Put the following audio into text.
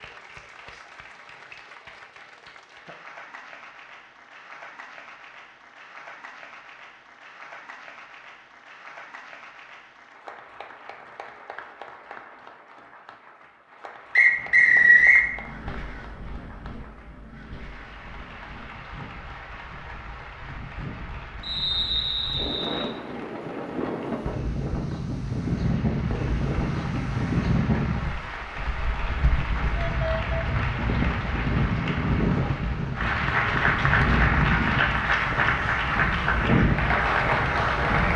(no speech)